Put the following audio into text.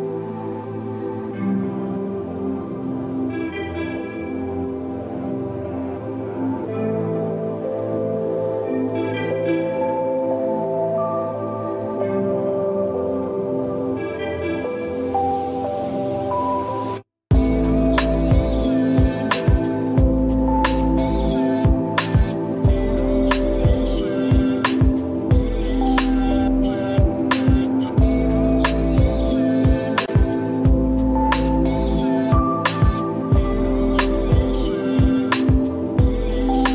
(no speech)